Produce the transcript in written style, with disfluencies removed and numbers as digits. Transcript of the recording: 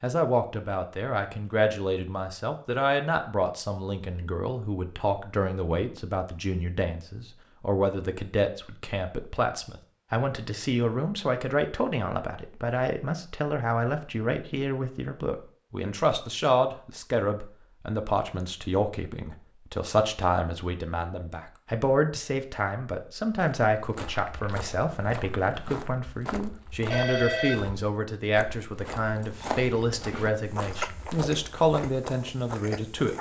As I walked about there I congratulated myself that I had not brought some Lincoln girl who would talk during the waits about the junior dances, or whether the cadets would camp at Plattsmouth. "I wanted to see your room so I could write Tony all about it, but I must tell her how I left you right here with your book." "We entrust the shard, the scarab, and the parchments to your keeping, till such time as we demand them back." "I board to save time, but sometimes I cook a chop for myself, and I'd be glad to cook one for you." She handed her feelings over to the actors with a kind of fatalistic resignation. "Resist calling the attention of the reader to it.